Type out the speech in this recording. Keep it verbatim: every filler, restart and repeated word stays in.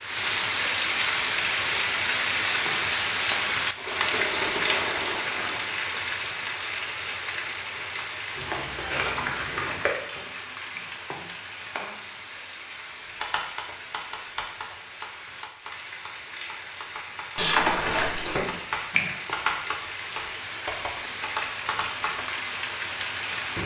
(no speech)